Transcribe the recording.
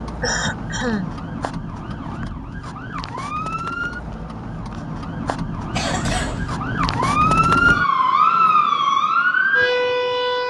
(no speech)